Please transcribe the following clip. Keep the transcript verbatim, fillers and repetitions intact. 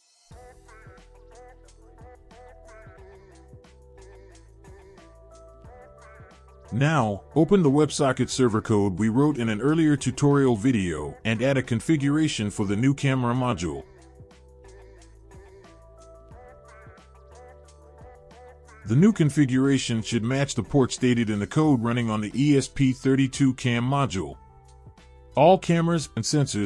Now, open the WebSocket server code we wrote in an earlier tutorial video and add a configuration for the new camera module. The new configuration should match the port stated in the code running on the E S P thirty-two cam module. All cameras and sensors